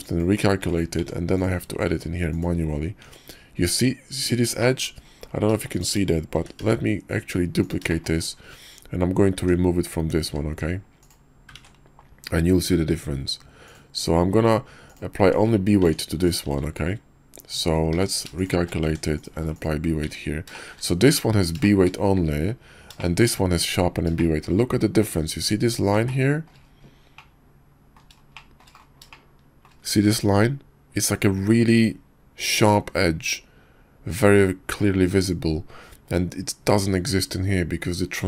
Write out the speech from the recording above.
then recalculate it, and then I have to edit in here manually. You see this edge? I don't know if you can see that, but let me actually duplicate this, and I'm going to remove it from this one, okay? And you'll see the difference. So I'm gonna apply only B weight to this one, okay? So let's recalculate it and apply B weight here. So this one has B weight only, and this one has sharpen and B weight. And look at the difference. You see this line here? See this line? It's like a really sharp edge, very clearly visible, and it doesn't exist in here because the